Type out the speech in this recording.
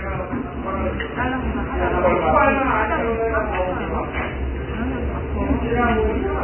(no speech)